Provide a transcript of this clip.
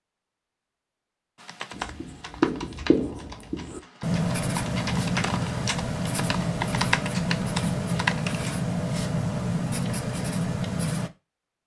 (no speech)